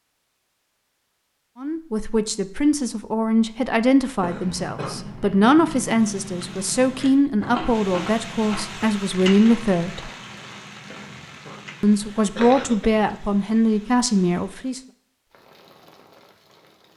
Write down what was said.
One with which the Princes of Orange had identified themselves, but none of his ancestors was so keen an upholder of that cause as was William III. Was brought to bear upon Henry Casimir of Friesland.